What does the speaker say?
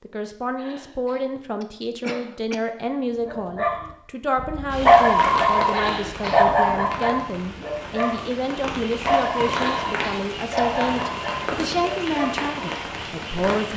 The correspondents poured in from theatre, dinner, and music hall to Torpenhow's room about the now-discovered plan of Canton in the event of military operations becoming ascertained. But the shaggy man chatted, like Thor's